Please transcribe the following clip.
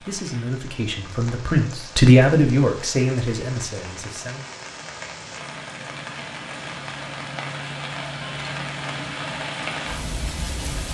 This is a notification from the Prince to the Abbot of York saying that his emissaries have sent...